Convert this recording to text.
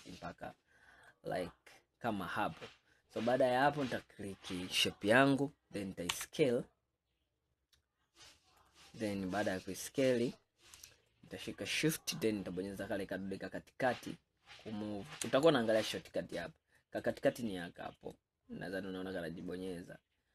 mpaka like kama hapo. So baada ya hapo nitaclick shape yangu, then nitaiscale. Then baada ya kuscale nitashika shift, then nitabonyeza kale kadude katikati kumove. Utakuwa unaangalia shortcut hapa. Katikati ni hapo. Nadhani unaona kana jibonyeza.